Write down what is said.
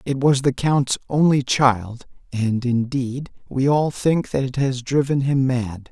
It was the Count's only child, and indeed we all think that it has driven him mad.